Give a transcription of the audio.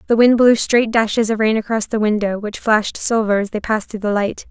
The wind blew straight dashes of rain across the window, which flashed silver as they passed through the light.